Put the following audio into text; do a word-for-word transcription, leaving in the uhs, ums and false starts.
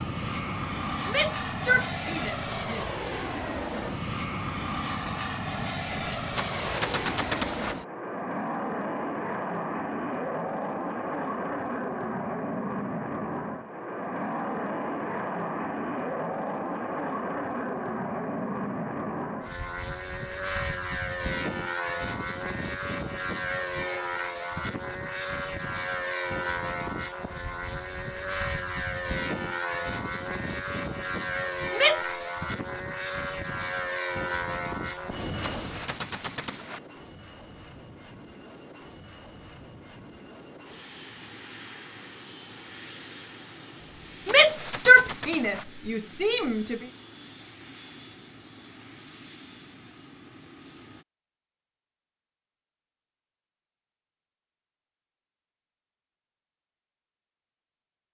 Mister Penis. Penis, you seem to be.